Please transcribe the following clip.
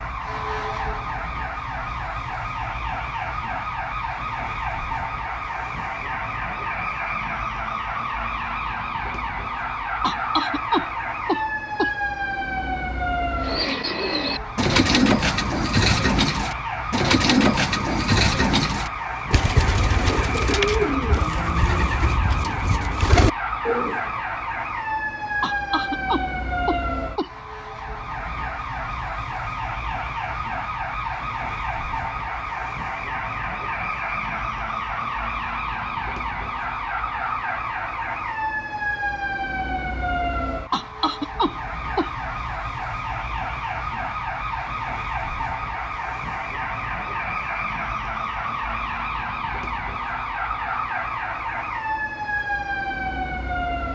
(no speech)